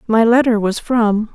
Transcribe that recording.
My letter was from